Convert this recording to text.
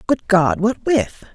Good God, what with?